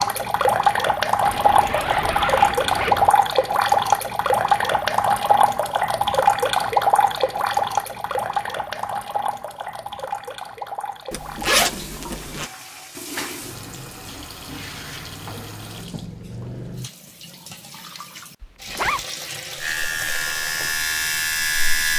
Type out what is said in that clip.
(no speech)